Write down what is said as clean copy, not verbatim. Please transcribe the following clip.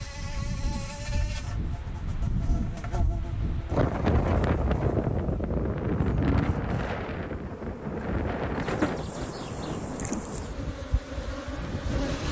(no speech)